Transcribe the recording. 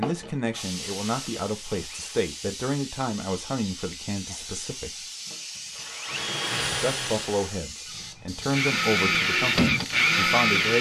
In this connection, it will not be out of place to state that during the time I was hunting for the Kansas Pacific, best buffalo heads, and turned them over to the company, we found a very